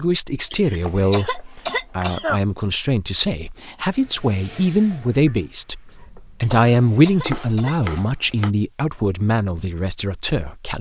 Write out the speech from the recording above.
distinguished exterior will, I am constrained to say, have its way even with a beast, and I am willing to allow much in the outward man of the restaurateur.